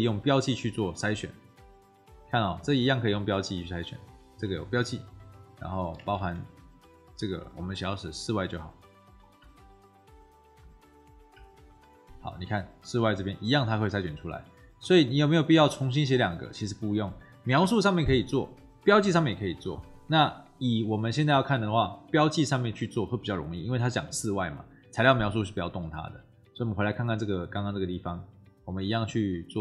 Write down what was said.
用标记去做筛选。看哦，这一样可以用标记去筛选，这个有标记，然后包含这个我们想要使室外就好。好，你看室外这边一样，它会筛选出来。所以你有没有必要重新写2个？其实不用，描述上面可以做，标记上面也可以做。那以我们现在要看的话，标记上面去做会比较容易，因为它讲室外嘛，材料描述是不要动它的。所以我们回来看看这个刚刚这个地方，我们一样去做。